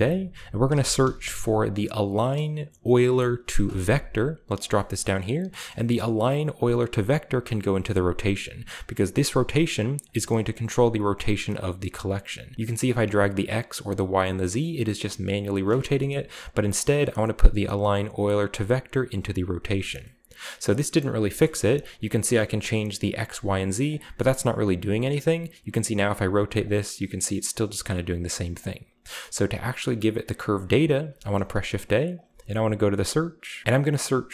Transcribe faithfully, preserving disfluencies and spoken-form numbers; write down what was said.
Okay, and we're going to search for the align Euler to vector. Let's drop this down here, and the align Euler to vector can go into the rotation because this rotation is going to control the rotation of the collection. You can see if I drag the X or the Y and the Z, it is just manually rotating it, but instead I want to put the align Euler to vector into the rotation. So this didn't really fix it. You can see I can change the X, Y, and Z, but that's not really doing anything. You can see now if I rotate this, you can see it's still just kind of doing the same thing. So to actually give it the curve data, I want to press Shift A, and I want to go to the search, and I'm going to search